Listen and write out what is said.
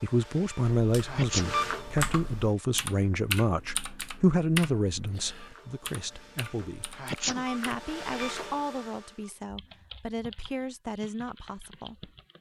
It was bought by my late husband, Captain Adolphus Ranger March, who had another residence, the Crest, Appleby. When I am happy, I wish all the world to be so, but it appears that is not possible.